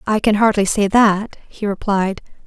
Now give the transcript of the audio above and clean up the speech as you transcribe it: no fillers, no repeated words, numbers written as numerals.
"I can hardly say that," he replied.